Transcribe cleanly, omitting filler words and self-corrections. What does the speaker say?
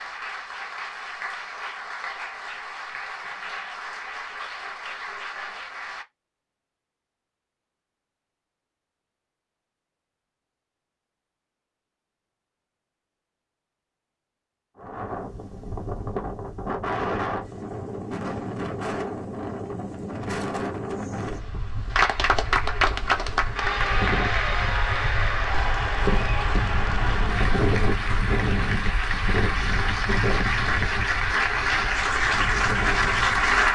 (no speech)